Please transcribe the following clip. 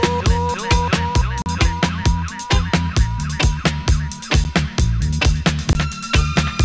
(no speech)